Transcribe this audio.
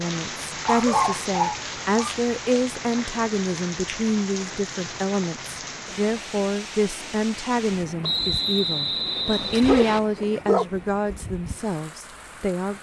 elements. That is to say, as there is antagonism between these different elements, therefore this antagonism is evil. But in reality, as regards themselves, they are